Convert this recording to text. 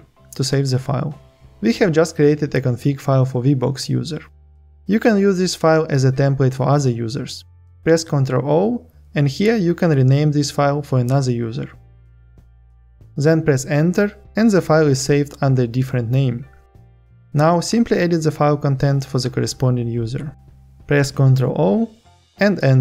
to save the file. We have just created a config file for VBox user. You can use this file as a template for other users. Press Ctrl O, and here you can rename this file for another user. Then press Enter, and the file is saved under a different name. Now simply edit the file content for the corresponding user. Press Ctrl O and Enter.